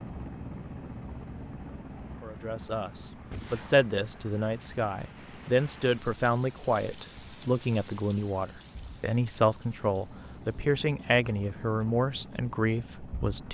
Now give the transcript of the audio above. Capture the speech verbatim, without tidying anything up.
or address us, but said this to the night sky, then stood profoundly quiet, looking at the gloomy water. Any self-control, the piercing agony of her remorse and grief was